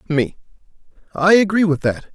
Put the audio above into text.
Me. I agree with that.